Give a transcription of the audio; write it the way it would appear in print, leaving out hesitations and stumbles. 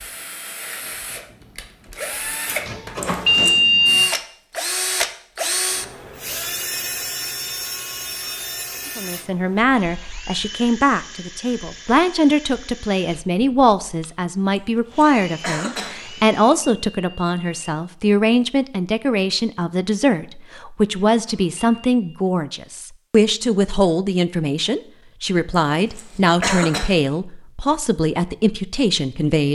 In her manner as she came back to the table, Blanche undertook to play as many waltzes as might be required of her, and also took it upon herself the arrangement and decoration of the dessert, which was to be something gorgeous. "Wish to withhold the information?" she replied, now turning pale, possibly at the imputation conveyed.